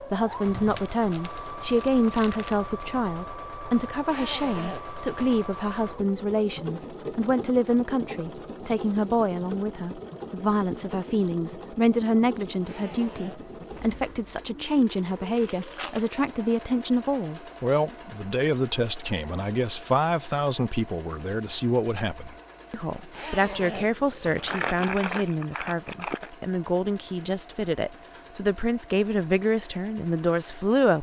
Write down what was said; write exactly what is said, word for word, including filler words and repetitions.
The husband not returning, she again found herself with child, and to cover her shame took leave of her husband's relations and went to live in the country, taking her boy along with her. The violence of her feelings rendered her negligent of her duty, and effected such a change in her behaviour as attracted the attention of all. Well, the day of the test came, and I guess five thousand people were there to see what would happen. But after a careful search he found one hidden in the carving, and the golden key just fitted it. So the Prince gave it a vigorous turn, and the doors flew open.